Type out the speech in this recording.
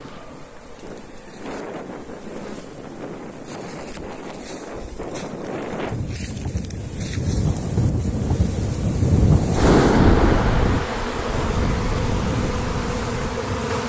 (no speech)